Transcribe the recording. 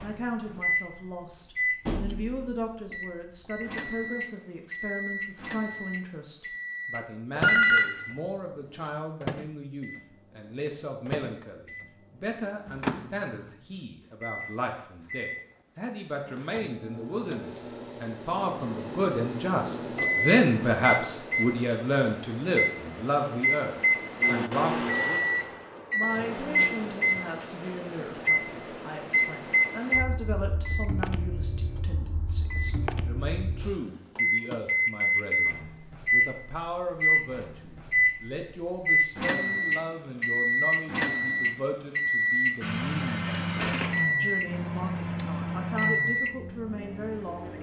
I counted myself lost, and in view of the doctor's words, studied the progress of the experiment with frightful interest. But in man there is more of the child than in the youth, and less of melancholy. Better understandeth he about life and death. Had he but remained in the wilderness, and far from the good and just, then perhaps would he have learned to live and love the earth, and laughter. My patient has had severe nerve trouble, I explained, and has developed somnambulistic tendencies. Remain true to the earth, my brethren, with the power of your virtue. Let your bestowing love and your knowledge be devoted to be the means. Journey in the market cart, I found it difficult to remain very long